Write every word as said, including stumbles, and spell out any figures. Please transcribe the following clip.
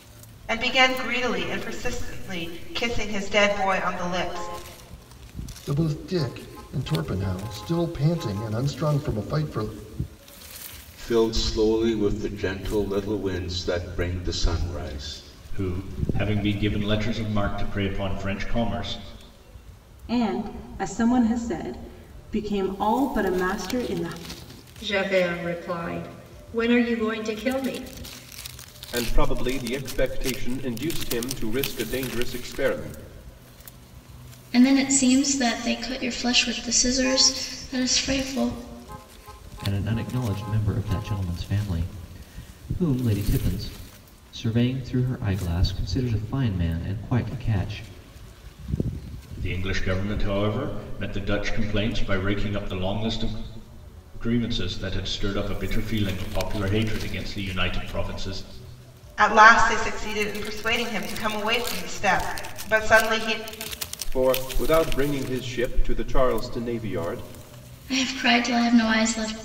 and began greedily and persistently kissing his dead boy on the lips. So both Dick and Torpenhow, still panting and unstrung from a fight for... filled slowly with the gentle little winds that bring the sunrise. Who, having been given letters of marque to prey upon French commerce, and, as someone has said, became all but a master in the... Javert replied, "When are you going to kill me?" And probably the expectation induced him to risk a dangerous experiment. And then it seems that they cut your flesh with the scissors. That is frightful. And an unacknowledged member of that gentleman's family, whom Lady Tippins, surveying through her eyeglass, considers a fine man and quite a catch. The English government, however, met the Dutch complaints by raking up the long list of grievances that had stirred up a bitter feeling of popular hatred against the United Provinces. At last they succeeded in persuading him to come away from the step, but suddenly he... For, without bringing his ship to the Charleston Navy Yard, I have cried till I have no eyes left.